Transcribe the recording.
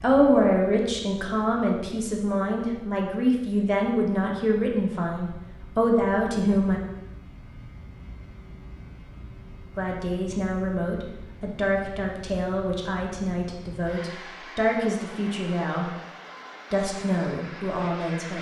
Oh, were I rich in calm and peace of mind, my grief you then would not here written find. O thou to whom glad days now remote, a dark, dark tale which I tonight devote. Dark is the future thou dost know, who all men's hope.